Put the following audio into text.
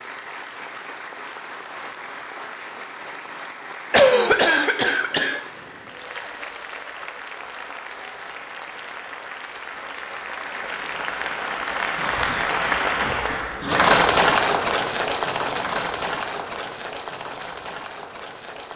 (no speech)